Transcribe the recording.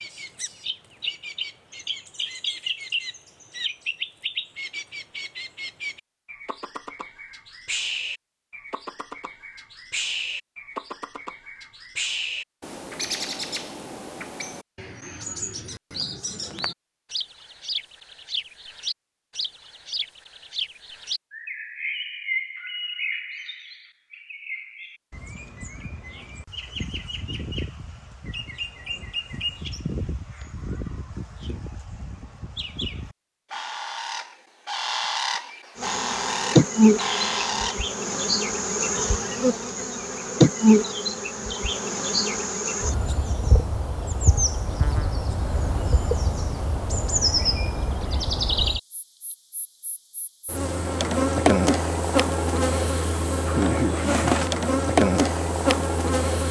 (no speech)